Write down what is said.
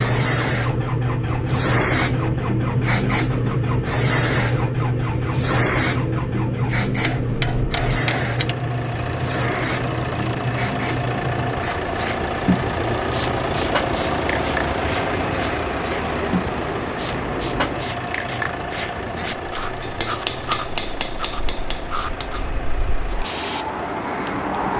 (no speech)